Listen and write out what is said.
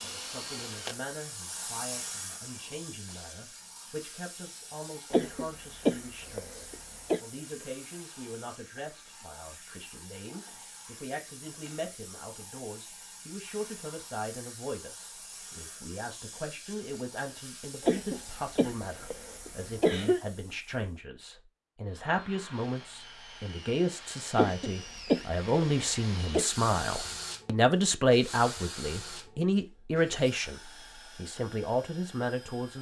something in his manner, his quiet and unchanging manner, which kept us almost unconsciously restrained. On these occasions we were not addressed by our Christian names. If we accidentally met him out of doors, he was sure to turn aside and avoid us. If we asked a question, it was answered in the briefest possible manner, as if we had been strangers. In his happiest moments, in the gayest society, I have only seen him smile. He never displayed outwardly any irritation. He simply altered his manner towards us